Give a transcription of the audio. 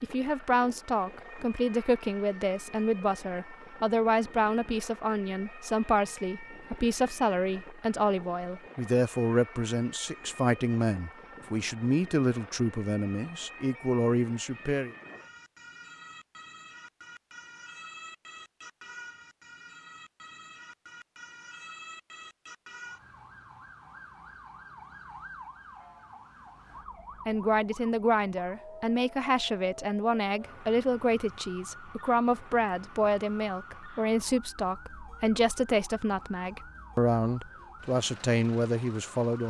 If you have brown stock, complete the cooking with this and with butter. Otherwise brown a piece of onion, some parsley, a piece of celery, and olive oil. We therefore represent 6 fighting men. If we should meet a little troop of enemies, equal or even superior. And grind it in the grinder, and make a hash of it and 1 egg, a little grated cheese, a crumb of bread boiled in milk or in soup stock, and just a taste of nutmeg. Around to ascertain whether he was followed or